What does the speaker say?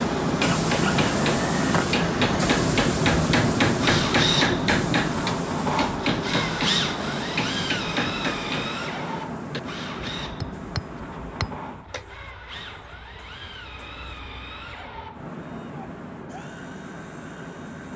(no speech)